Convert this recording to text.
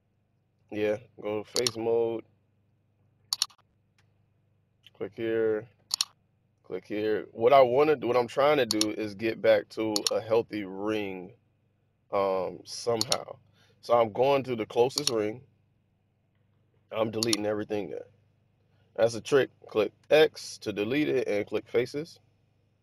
Yeah, go to face mode. Click here. Click here. What I want to do, what I'm trying to do is get back to a healthy ring somehow. So I'm going to the closest ring. I'm deleting everything there. That's a trick. Click X to delete it and click faces.